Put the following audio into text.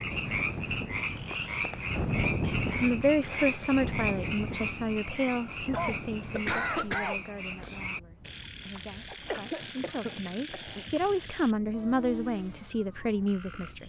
On the very first summer twilight in which I saw your pale, pensive face in the dusty little garden at Wandsworth, when a guest, but until to-night he had always come under his mother's wing to see the pretty music mistress.